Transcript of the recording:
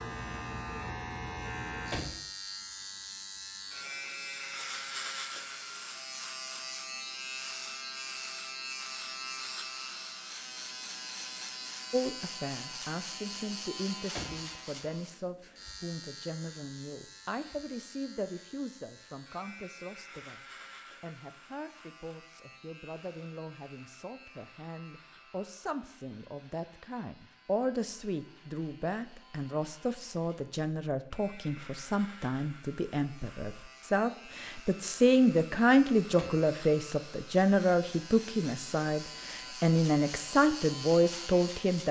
Paul Affair asking him to intercede for Denisov, whom the general knew. I have received a refusal from Countess Rostova and have heard reports of your brother-in-law having sought her hand or something of that kind. All the suite drew back, and Rostov saw the general talking for some time to the emperor. But seeing the kindly jocular face of the general, he took him aside and in an excited voice told him